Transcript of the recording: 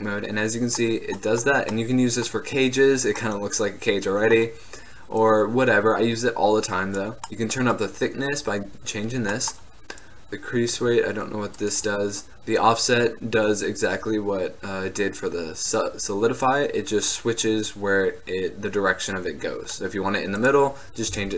mode, and as you can see, it does that. And you can use this for cages. It kind of looks like a cage already, or whatever. I use it all the time though. You can turn up the thickness by changing this. The crease weight, I don't know what this does. The offset does exactly what it did for the solidify. It just switches where the direction of it goes. So if you want it in the middle, just change it